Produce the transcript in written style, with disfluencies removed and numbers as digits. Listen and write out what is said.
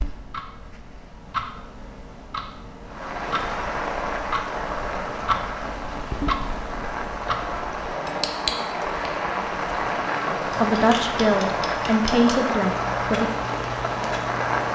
of a Dutch build and painted black with